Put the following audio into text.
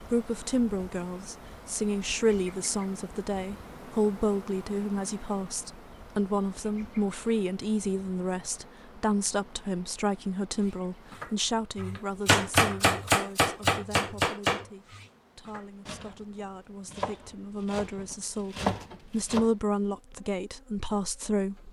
group of timbrel girls, singing shrilly the songs of the day, called boldly to him as he passed, and one of them, more free and easy than the rest, danced up to him, striking her timbrel, and shouting rather than singing the chorus of the then popular ditty. Tarling of Scotland Yard was the victim of a murderous assault. Mr. Milburgh unlocked the gate and passed through.